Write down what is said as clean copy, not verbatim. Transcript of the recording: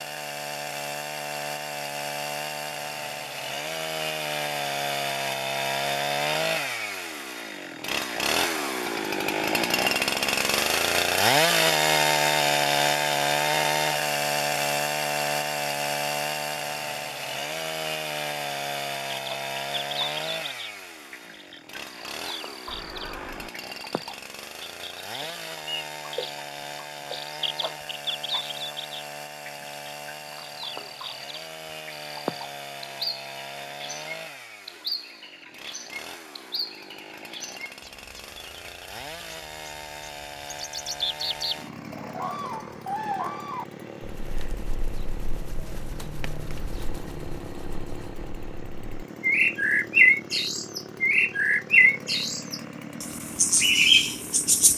(no speech)